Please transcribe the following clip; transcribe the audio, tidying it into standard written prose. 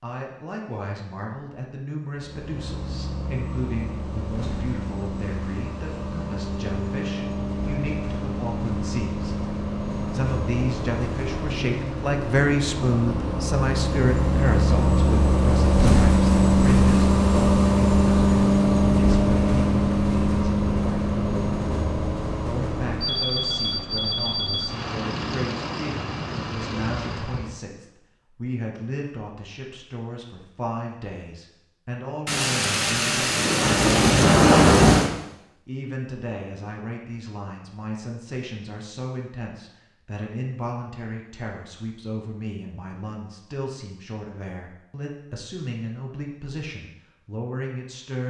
I likewise marveled at the numerous Medusas, including the most beautiful of their breed, the enormous jellyfish, unique to the Falkland seas. Some of these jellyfish were shaped like very smooth, semi-spherical parasols with russet knives and fringes going back to those seas where the Nautilus enjoyed great freedom. It was now the 26th. We had lived off the ship's stores for 5 days, and all even today, as I write these lines, my sensations are so intense that an involuntary terror sweeps over me and my lungs still seem short of air. Assuming an oblique position, lowering its stern